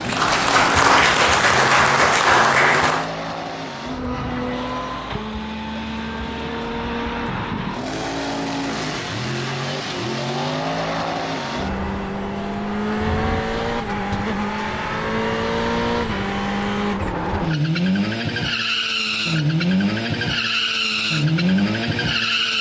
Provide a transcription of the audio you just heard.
(no speech)